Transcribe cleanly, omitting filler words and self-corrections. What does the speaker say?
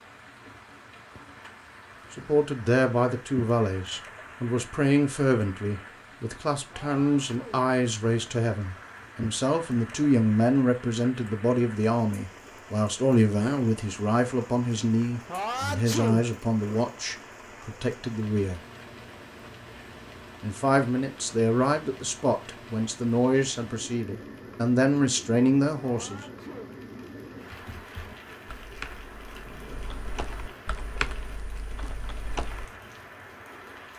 supported there by the two valets, and was praying fervently, with clasped hands and eyes raised to heaven. Himself and the two young men represented the body of the army, whilst Oliver, with his rifle upon his knee and his eyes upon the watch, protected the rear. In 5 minutes they arrived at the spot whence the noise had proceeded, and then, restraining their horses,